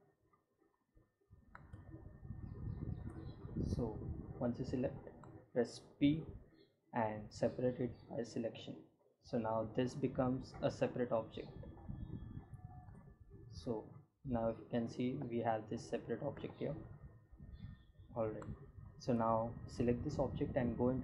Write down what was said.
So once you select, press P and separate it by selection. So now this becomes a separate object. So now if you can see, we have this separate object here. Alright, so now select this object and go into